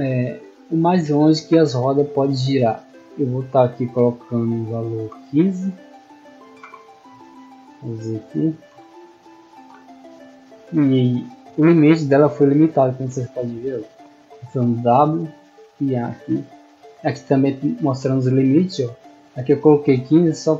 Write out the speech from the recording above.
o mais longe que as rodas podem girar. Eu vou estar aqui colocando o valor 15. Vou fazer aqui. E o limite dela foi limitado, como vocês podem ver. Então W e A aqui. Aqui também mostrando os limites. Ó. Aqui eu coloquei 15 só